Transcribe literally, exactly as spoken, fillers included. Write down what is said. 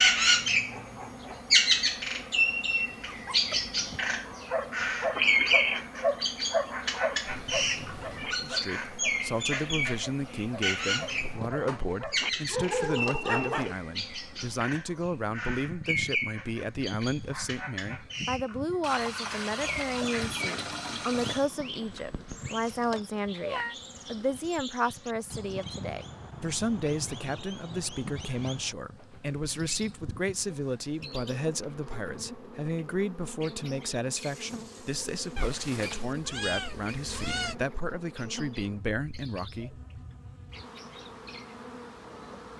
Salted the provision the king gave them, put water aboard, and stood for the north end of the island, designing to go around believing their ship might be at the island of Saint Mary. By the blue waters of the Mediterranean Sea, on the coast of Egypt, lies Alexandria, a busy and prosperous city of today. For some days the captain of the Speaker came on shore, and was received with great civility by the heads of the pirates, having agreed before to make satisfaction. This they supposed he had torn to wrap round his feet, that part of the country being barren and rocky.